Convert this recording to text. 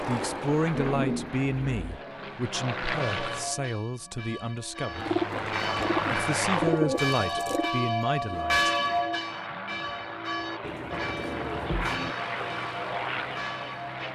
The exploring delight be in me, which in Perth sails to the undiscovered. If the seafarer's delight be in my delight,